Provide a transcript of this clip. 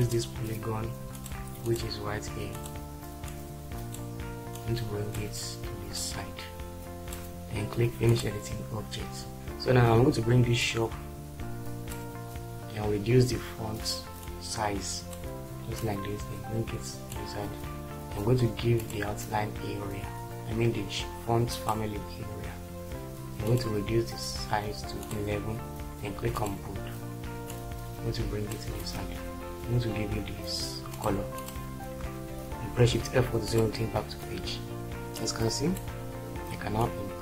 this polygon which is right here and to bring it to this side and click finish editing objects. So now I'm going to bring this shop and reduce the font size just like this and bring it to the side. I'm going to give the outline area, the font family area. I'm going to reduce the size to 11 and click on bold. I'm going to bring it to the side. I'm going to give you this color and press Shift F for the 0 thing back to page. As you can see, I can now